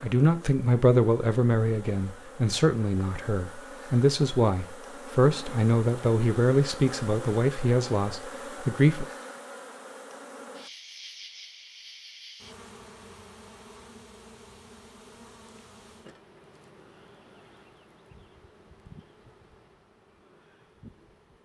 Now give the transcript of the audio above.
I do not think my brother will ever marry again, and certainly not her. And this is why. First, I know that though he rarely speaks about the wife he has lost, the grief